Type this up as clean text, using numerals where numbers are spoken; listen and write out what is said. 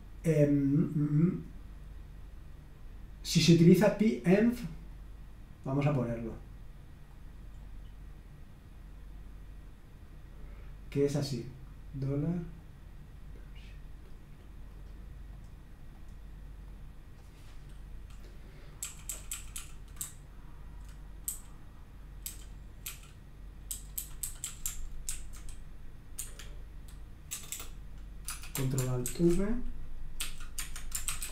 Si se utiliza penv, vamos a ponerlo, que es así, dólar. Control Alt V.